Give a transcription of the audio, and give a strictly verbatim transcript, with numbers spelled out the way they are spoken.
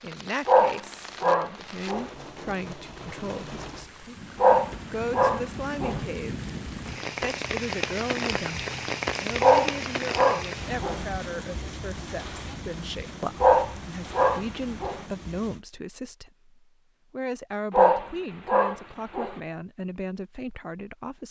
In that case, growled the king, trying to control his disapproval, go to the slimy cave. Fetch either the girl in the dungeon. No baby of a year old was ever prouder of his first sex than Shayla, and has a legion of gnomes to assist him, whereas Arabold Queen commands a clockwork man and a band of faint-hearted officers.